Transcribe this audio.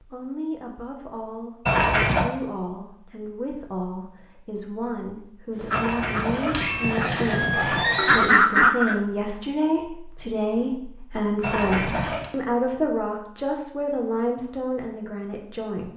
Only above all, and through all, and with all, is One who does not move nor change, but is the same yesterday, today, and forever. Out of the rock just where the limestone and the granite join.